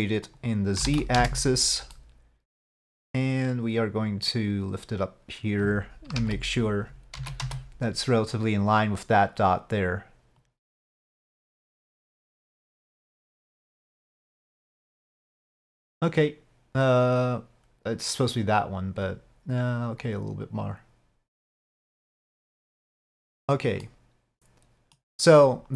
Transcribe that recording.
it in the z-axis, and we are going to lift it up here and make sure that's relatively in line with that dot there. Okay, it's supposed to be that one, but okay, a little bit more. Okay, so